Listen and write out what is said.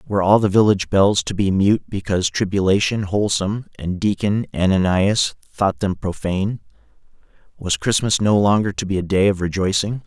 Were all the village bells to be mute because Tribulation wholesome and Deacon Ananias thought them profane? Was Christmas no longer to be a day of rejoicing?